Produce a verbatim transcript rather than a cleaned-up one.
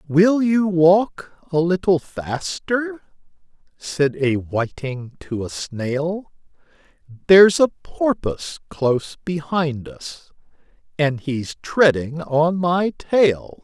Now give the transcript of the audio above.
"Will you walk a little faster?" said a whiting to a snail. "There's a porpoise close behind us, and he's treading on my tail."